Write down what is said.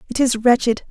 It is wretched,